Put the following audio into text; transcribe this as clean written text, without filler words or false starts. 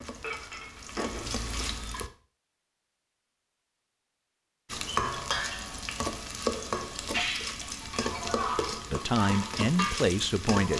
The time and place appointed.